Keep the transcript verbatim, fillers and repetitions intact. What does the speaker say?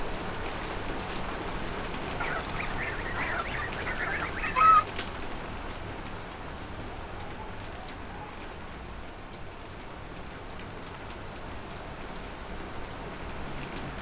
(no speech)